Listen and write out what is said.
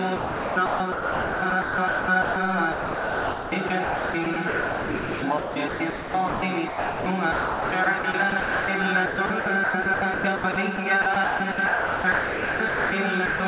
(no speech)